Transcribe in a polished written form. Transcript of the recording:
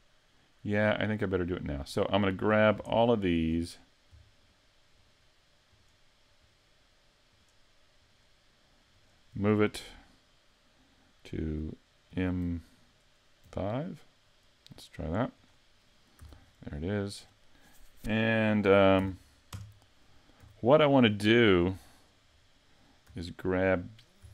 Yeah, I think I better do it now. So I'm going to grab all of these. Move it to M5. Let's try that. There it is. And what I want to do is grab